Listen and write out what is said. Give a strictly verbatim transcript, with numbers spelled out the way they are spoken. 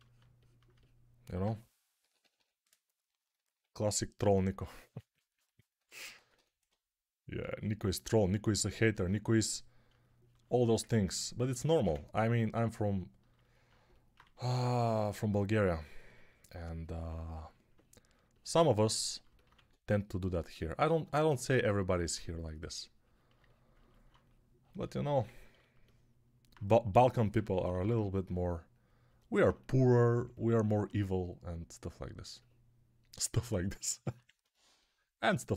You know? Classic troll Niko. Yeah, Niko is troll, Niko is a hater, Niko is all those things. But it's normal. I mean, I'm from uh, from Bulgaria. And uh, some of us tend to do that here. I don't I don't say everybody's here like this. But you know, ba Balkan people are a little bit more, we are poorer, we are more evil and stuff like this. Stuff like this. And stuff